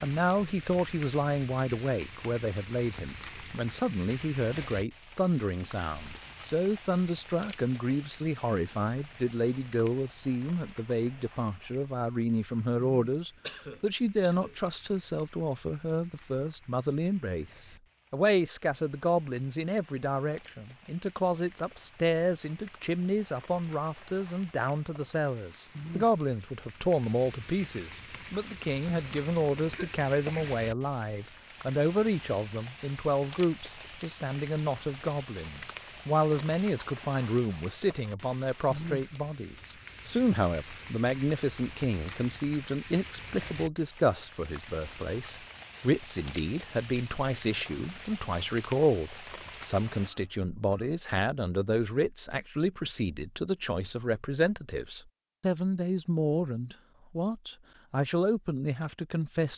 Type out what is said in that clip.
and now he thought he was lying wide awake where they had laid him, when suddenly he heard a great thundering sound. So thunderstruck and grievously horrified did Lady Dilworth seem at the vague departure of Irene from her orders, that she dare not trust herself to offer her the first motherly embrace. Away scattered the goblins in every direction, into closets, upstairs, into chimneys, up on rafters, and down to the cellars. The goblins would have torn them all to pieces, but the king had given orders to carry them away alive, and over each of them, in 12 groups, was standing a knot of goblins, while as many as could find room were sitting upon their prostrate bodies. Soon, however, the magnificent king conceived an inexplicable disgust for his birthplace. Writs, indeed, had been twice issued and twice recalled. Some constituent bodies had, under those writs, actually proceeded to the choice of representatives. 7 days more, and what? I shall openly have to confess